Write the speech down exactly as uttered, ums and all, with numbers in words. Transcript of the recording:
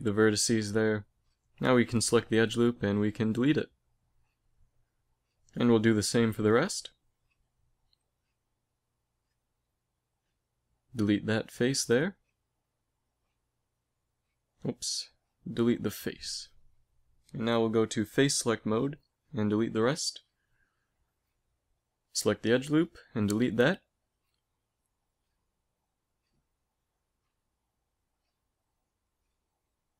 the vertices there. Now we can select the edge loop and we can delete it. And we'll do the same for the rest. Delete that face there. Oops. Delete the face. And now we'll go to face select mode and delete the rest. Select the edge loop and delete that.